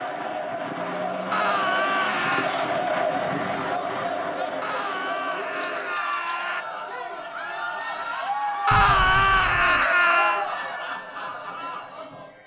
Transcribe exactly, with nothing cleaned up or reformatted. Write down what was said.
(no speech)